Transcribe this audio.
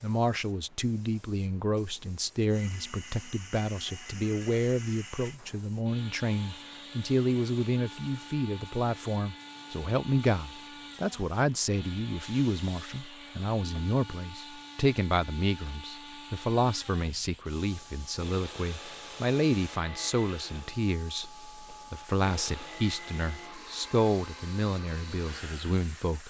The marshal was too deeply engrossed in steering his protected battleship to be aware of the approach of the morning train until he was within a few feet of the platform. So help me God, that's what I'd say to you if you was marshal and I was in your place." Taken by the megrims, the philosopher may seek relief in soliloquy. My lady finds solace in tears. The flaccid Easterner scolded at the millinery bills of his womenfolk.